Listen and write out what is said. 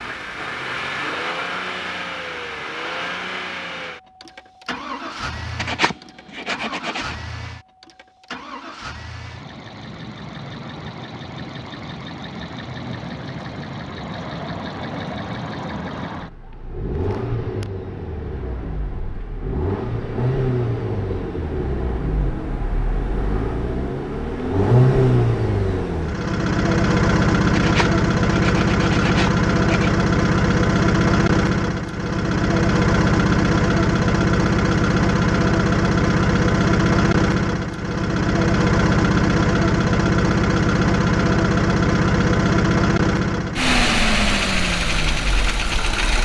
(no speech)